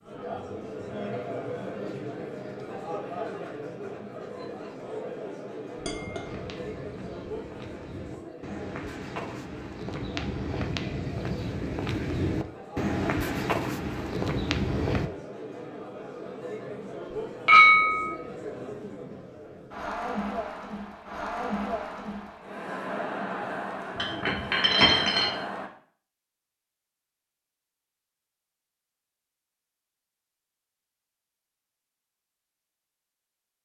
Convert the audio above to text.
(no speech)